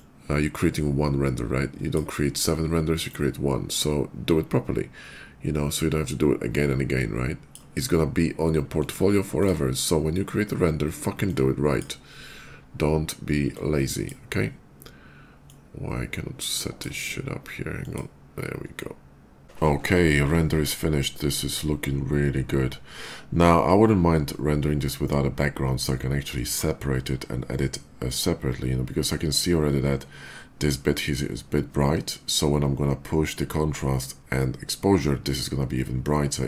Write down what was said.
you're creating one render, right? You don't create 7 renders, you create 1. So do it properly, you know, so you don't have to do it again and again, right? It's gonna be on your portfolio forever. So when you create a render, fucking do it right. Don't be lazy, okay? Why I cannot set this shit up here? Hang on, there we go. Okay, render is finished. This is looking really good. Now, I wouldn't mind rendering this without a background, so I can actually separate it and edit separately, you know, because I can see already that this bit here is a bit bright. So when I'm gonna push the contrast and exposure, this is gonna be even brighter,